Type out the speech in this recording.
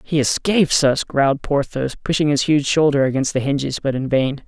"He escapes us," growled Porthos, pushing his huge shoulder against the hinges, but in vain.